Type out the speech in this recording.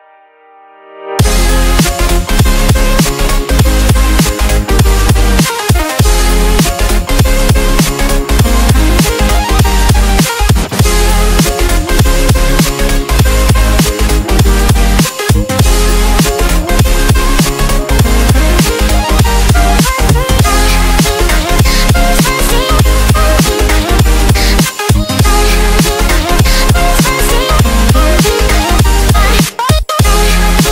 (no speech)